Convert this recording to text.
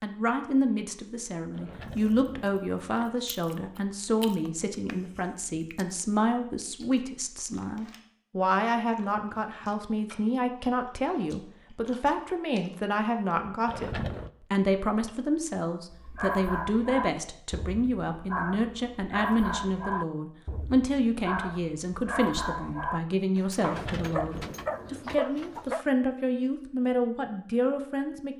and right in the midst of the ceremony, you looked over your father's shoulder and saw me sitting in the front seat and smiled the sweetest smile. Why I have not got housemaid's knee I cannot tell you, but the fact remains that I have not got it. And they promised for themselves that they would do their best to bring you up in the nurture and admonition of the Lord until you came to years and could finish the bond by giving yourself to the Lord. To forget me, the friend of your youth, no matter what dearer friends may